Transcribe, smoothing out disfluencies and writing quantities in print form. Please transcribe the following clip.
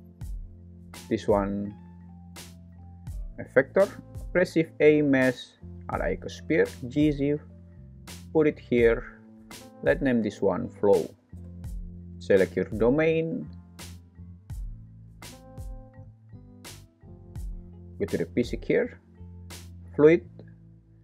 this one a vector. Press Shift A, mesh, add icosphere, GZ, put it here. Let's name this one flow. Select your domain. Go to the physics here, fluid,